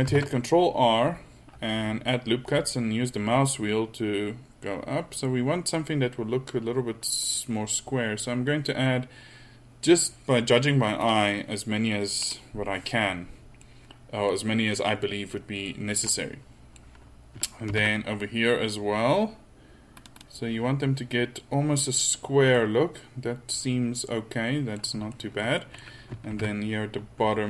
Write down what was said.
to hit Ctrl R and add loop cuts and use the mouse wheel to go up. So we want something that will look a little bit more square. So I'm going to add, just by judging my eye, as many as what I can, or as many as I believe would be necessary. And then over here as well. So you want them to get almost a square look. That seems okay, that's not too bad. And then here at the bottom